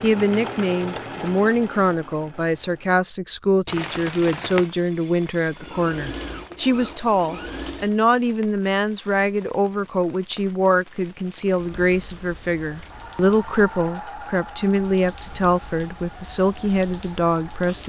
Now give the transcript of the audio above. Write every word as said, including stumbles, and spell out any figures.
He had been nicknamed the Morning Chronicle by a sarcastic schoolteacher who had sojourned a winter at the corner. She was tall, and not even the man's ragged overcoat which she wore could conceal the grace of her figure. The little cripple crept timidly up to Telford, with the sulky head of the dog pressed